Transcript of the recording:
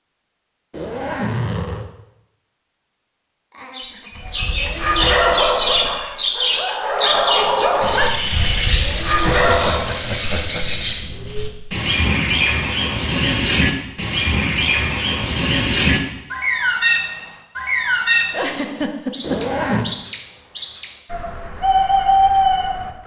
(no speech)